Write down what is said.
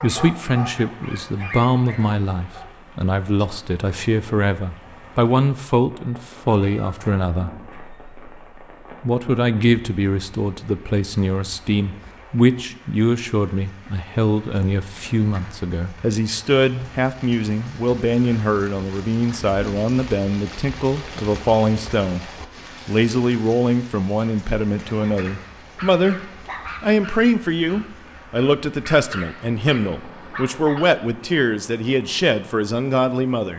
Your sweet friendship was the balm of my life, and I've lost it, I fear forever, by one fault and folly after another. What would I give to be restored to the place in your esteem, which, you assured me, I held only a few months ago. As he stood, half musing, Will Banion heard on the ravine side around the bend the tinkle of a falling stone, lazily rolling from one impediment to another. "Mother, I am praying for you." I looked at the testament and hymnal, which were wet with tears that he had shed for his ungodly mother.